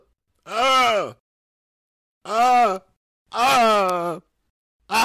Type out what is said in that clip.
(no speech)